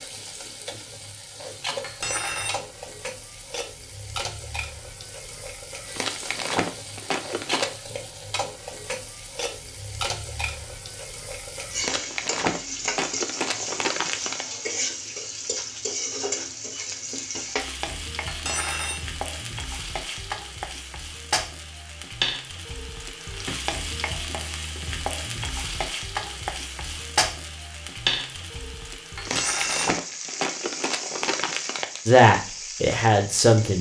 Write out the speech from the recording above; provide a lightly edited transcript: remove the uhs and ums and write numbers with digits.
That it had something